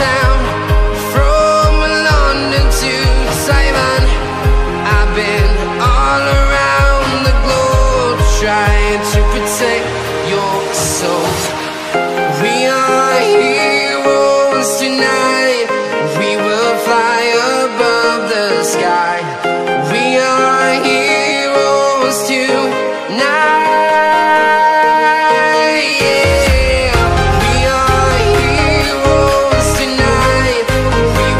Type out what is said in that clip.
down from London to Taiwan. I've been all around the globe trying to protect your soul. We are heroes tonight. We will fly above the sky. We are heroes tonight. Yeah, we are heroes tonight. We